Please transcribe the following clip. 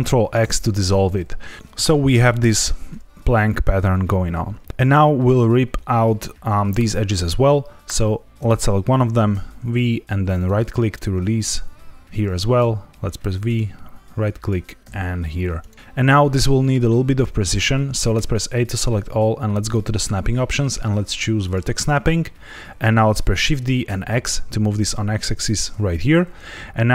Ctrl X to dissolve it. So we have this blank pattern going on. And now we'll rip out these edges as well. So let's select one of them, V, and then right click to release here as well. Let's press V, right click, and here. And now this will need a little bit of precision, so let's press A to select all, and let's go to the snapping options and let's choose vertex snapping. And now let's press Shift D and X to move this on X-axis right here. And now